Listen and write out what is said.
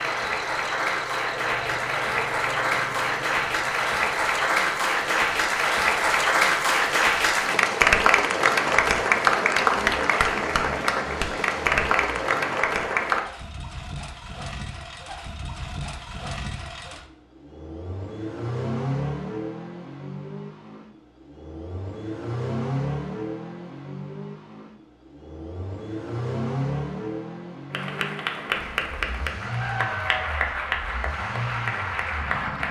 (no speech)